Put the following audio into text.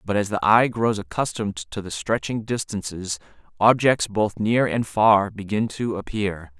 but as the eye grows accustomed to the stretching distances, objects both near and far begin to appear.